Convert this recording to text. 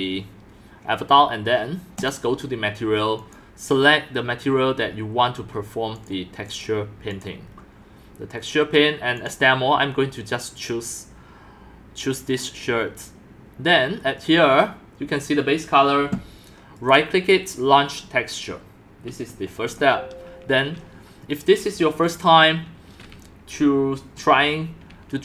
the avatar, and then just go to the material, select the material that you want to perform the texture painting. The texture paint, and as demo, I'm going to just choose this shirt. Then at here, you can see the base color, right click it, launch texture. This is the first step. Then if this is your first time to trying